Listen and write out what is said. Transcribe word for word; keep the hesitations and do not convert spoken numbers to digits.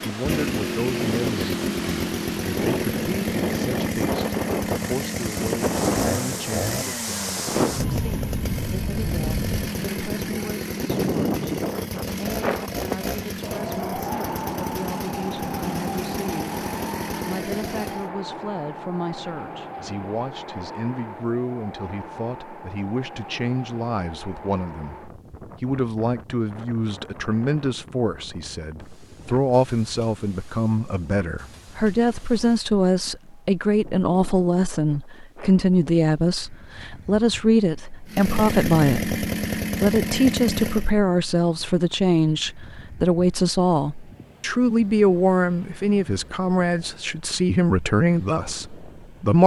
He wondered what those men lived through, if they could think in such haste to force their way to the only chance of death. The heavy bell that impressed me was discharged, and I could express my sense of the obligation I had received. My benefactor was fled from my search. As he watched, his envy grew until he thought that he wished to change lives with one of them. He would have liked to have used a tremendous force, he said, throw off himself and become a better. Her death presents to us a great and awful lesson, continued the abbess. Let us read it and profit by it. Let it teach us to prepare ourselves for the change that awaits us all. Truly be a worm if any of his comrades should see him returning thus. The